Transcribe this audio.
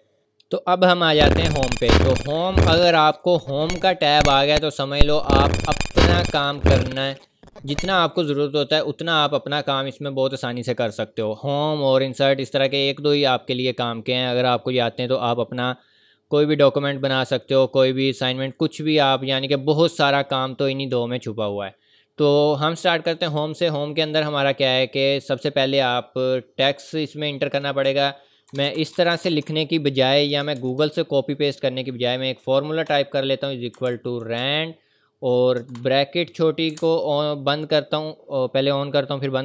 तो अब हम आ जाते हैं होम पे। तो होम, अगर आपको होम का टैब आ गया तो समझ लो आप अपना काम करना है, जितना आपको ज़रूरत होता है उतना आप अपना काम इसमें बहुत आसानी से कर सकते हो। होम और इंसर्ट इस तरह के 1-2 ही आपके लिए काम के हैं। अगर आपको ये आते हैं तो आप अपना कोई भी डॉक्यूमेंट बना सकते हो, कोई भी असाइनमेंट, कुछ भी आप, यानी कि बहुत सारा काम तो इन्हीं 2 में छुपा हुआ है। तो हम स्टार्ट करते हैं होम से। होम के अंदर हमारा क्या है कि सबसे पहले आप टेक्स्ट इसमें इंटर करना पड़ेगा। मैं इस तरह से लिखने की बजाय या मैं गूगल से कॉपी पेस्ट करने की बजाय मैं एक फार्मूला टाइप कर लेता हूँ, = rand, और ब्रैकेट छोटी को बंद करता हूँ, पहले ऑन करता हूँ फिर बंद